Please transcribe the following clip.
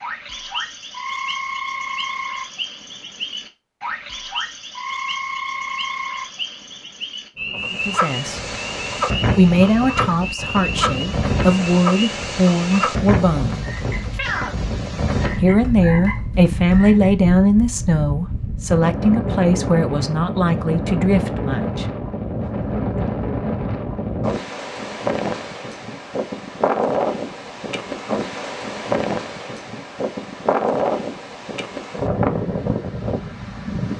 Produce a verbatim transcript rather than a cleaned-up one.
Possessed. We made our tops heart-shaped of wood, horn, or bone. Here and there, a family lay down in the snow, selecting a place where it was not likely to drift much.